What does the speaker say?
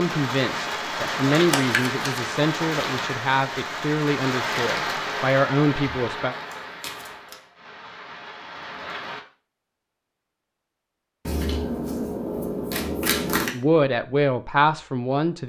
I'm convinced that for many reasons it was essential that we should have it clearly understood, by our own people especially. Would at will pass from one to